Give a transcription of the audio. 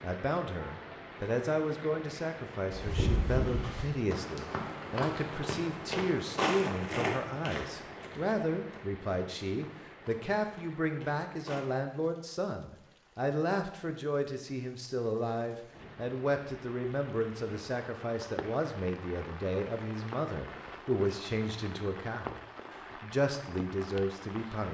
I bound her, but as I was going to sacrifice her, she bellowed piteously, and I could perceive tears streaming from her eyes. "Rather," replied she, "the calf you bring back is our landlord's son." I laughed for joy to see him still alive, and wept at the remembrance of the sacrifice that was made the other day of his mother, who was changed into a cow. Justly deserves to be punished.